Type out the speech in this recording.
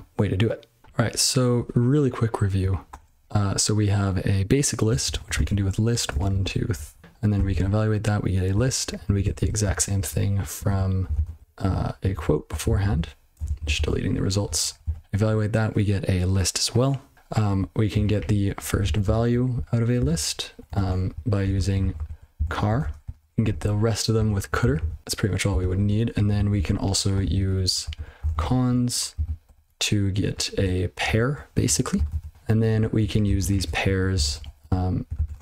way to do it. All right, so really quick review. So we have a basic list, which we can do with list 1, 2, and then we can evaluate that. We get a list, and we get the exact same thing from a quote beforehand, just deleting the results. Evaluate that, we get a list as well. We can get the first value out of a list by using car. We can get the rest of them with cdr. That's pretty much all we would need. And then we can also use cons to get a pair, basically. And then we can use these pairs